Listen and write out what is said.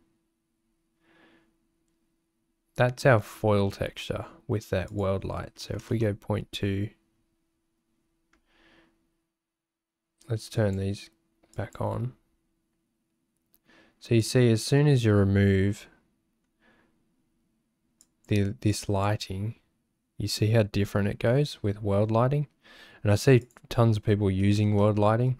That's our foil texture with that world light. So if we go 0.2, let's turn these back on. So you see, as soon as you remove this lighting, you see how different it goes with world lighting. And I see tons of people using world lighting.